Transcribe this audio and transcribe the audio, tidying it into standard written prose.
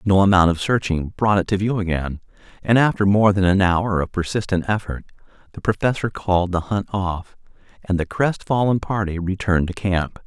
No amount of searching brought it to view again, and after more than an hour of persistent effort, the professor called the hunt off, and the crestfallen party returned to camp.